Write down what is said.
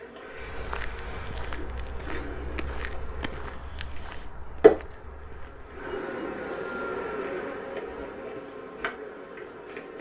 (no speech)